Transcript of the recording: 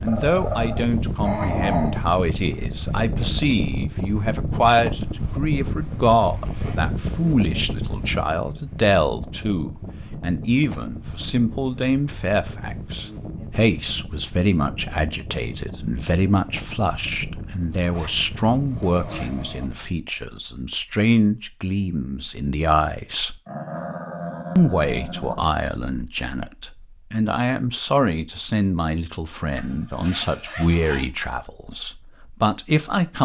And though I don't comprehend how it is, I perceive you have acquired a degree of regard for that foolish little child, Adele, too, and even for simple Dame Fairfax. Hayes was very much agitated and very much flushed, and there were strong workings in the features and strange gleams in the eyes. Long way to Ireland, Janet, and I am sorry to send my little friend on such weary travels, but if I come